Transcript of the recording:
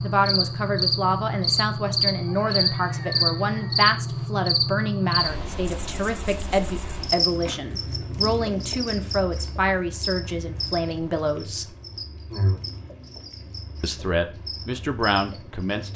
The bottom was covered with lava, and the southwestern and northern parts of it were one vast flood of burning matter in a state of terrific ebullition, rolling to and fro its fiery surges and flaming billows. This threat, Mr. Brown commenced